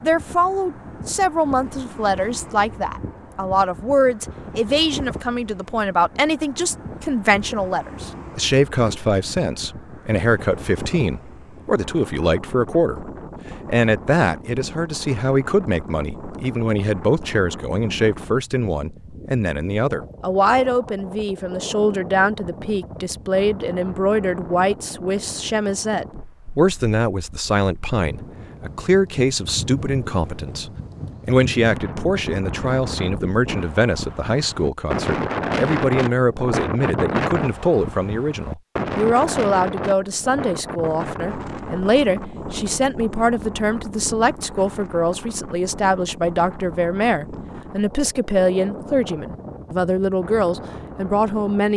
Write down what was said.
There followed several months of letters like that. A lot of words, evasion of coming to the point about anything, just conventional letters. A shave cost 5 cents, and a haircut 15, or the two if you liked, for $0.25. And at that, it is hard to see how he could make money, even when he had both chairs going and shaved first in one and then in the other. A wide-open V from the shoulder down to the peak displayed an embroidered white Swiss chemisette. Worse than that was the silent pine, a clear case of stupid incompetence. And when she acted Portia in the trial scene of The Merchant of Venice at the high school concert, everybody in Mariposa admitted that you couldn't have pulled it from the original. We were also allowed to go to Sunday school oftener, and later, she sent me part of the term to the select school for girls recently established by Dr. Vermeer, an Episcopalian clergyman, of other little girls, and brought home many